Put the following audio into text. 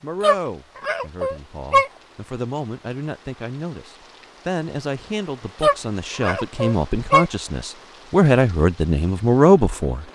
Moreau! I heard him call, and for the moment I do not think I noticed. Then, as I handled the books on the shelf, it came up in consciousness. Where had I heard the name of Moreau before?